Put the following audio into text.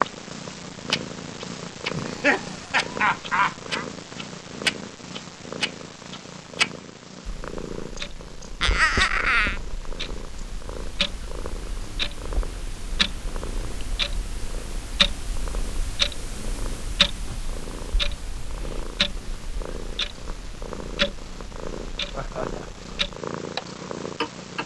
(no speech)